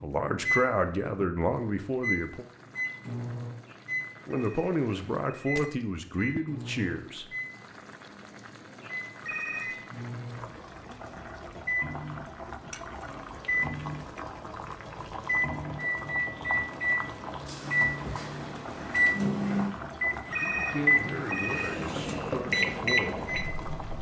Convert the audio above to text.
A large crowd gathered long before the appointment. When the pony was brought forth, he was greeted with cheers.